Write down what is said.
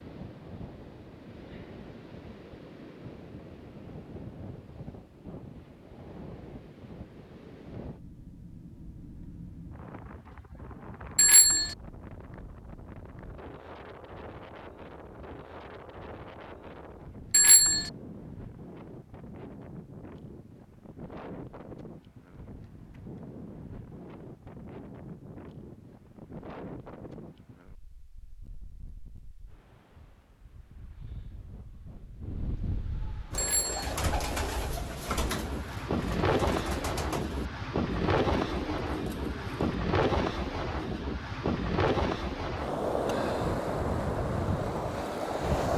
(no speech)